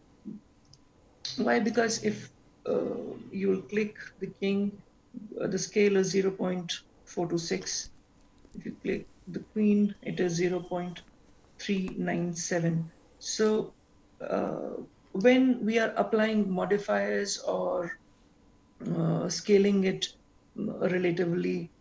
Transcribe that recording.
Why? Because if you'll click the king, the scale is 0.426. If you click the queen, it is 0.397. So when we are applying modifiers or scaling it relatively